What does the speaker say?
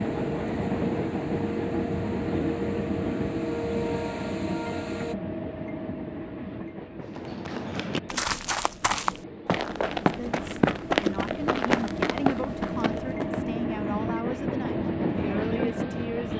Because you're not going to be nagging about the concert and staying out all hours of the night. The earliest tiers